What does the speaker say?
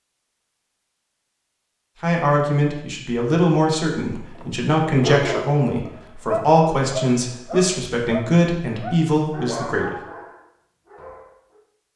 High argument, you should be a little more certain, and should not conjecture only, for of all questions, this respecting good and evil is the greater.